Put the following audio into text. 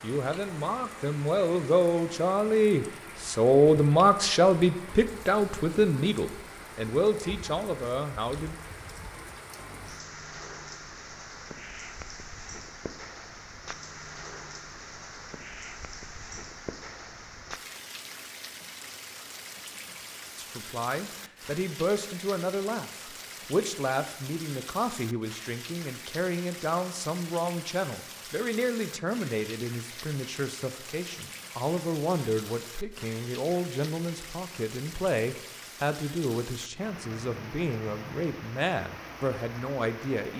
You haven't marked them well, though, Charlie. So the marks shall be picked out with a needle, and we'll teach Oliver how to... reply that he burst into another laugh, which laugh meeting the coffee he was drinking and carrying it down some wrong channel, very nearly terminated in his premature suffocation. Oliver wondered what picking the old gentleman's pocket in play had to do with his chances of being a great man. Oliver had no idea